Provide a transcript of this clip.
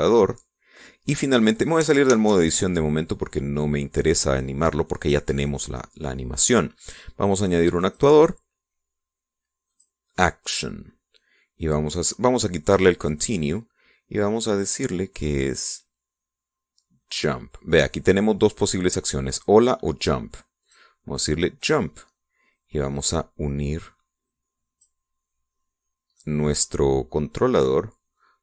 jugador. Y finalmente me voy a salir del modo edición de momento porque no me interesa animarlo porque ya tenemos la animación. Vamos a añadir un actuador. Action. Y vamos a quitarle el continue. Y vamos a decirle que es jump. Ve, aquí tenemos dos posibles acciones. Hola o jump. Vamos a decirle jump. Y vamos a unir nuestro controlador